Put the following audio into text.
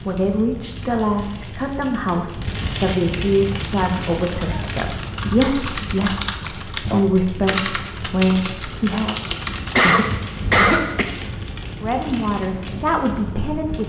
When they reached the last condemned house, the vizir ran over to them. "Yes, yes," he whispered when he had red and water. That would be penance with